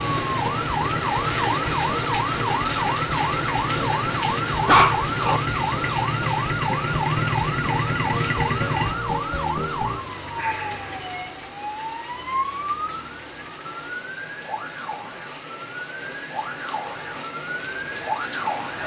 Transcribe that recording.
(no speech)